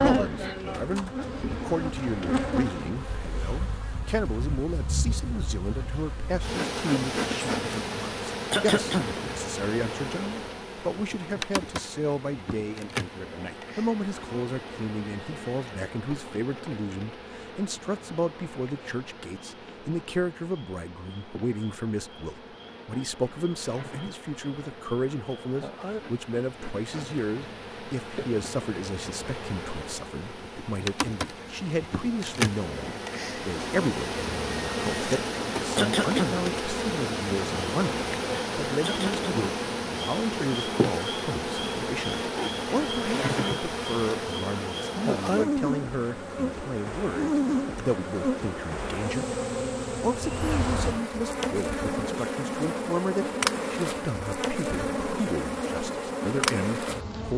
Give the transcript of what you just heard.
According to your reasoning, well, cannibalism will not cease in New Zealand until her pastures teem with sharks. Yes, necessary, I'm sure, gentlemen, but we should have had to sail by day and anchor at night. The moment his clothes are clean again, he falls back into his favorite delusion and struts about before the church gates in the character of a bridegroom waiting for Miss Gwilt. When he spoke of himself and his future with a courage and hopefulness which men of twice his years, if he has suffered as I suspect him to have suffered, might have envied. She had previously known, as everybody had known, that some undervalued proceedings of yours in London had led to Mr. Gwilt voluntarily withdraw from his situation. Or perhaps he would prefer Marmion's telling her in plain words that we both think her in danger. Or supposing suddenly Miss Gwilt with instructions to inform her that she has done her people justice. Further end.